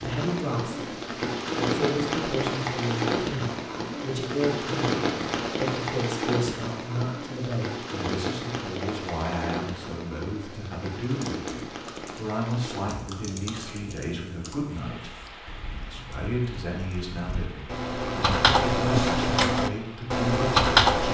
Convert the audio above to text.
plants. So these two portions which all take place face down, not to the belly. This is the cause why I am so loath to have a do with you, for I must sleep within these 3 days with a good night, as valiant as any is now living.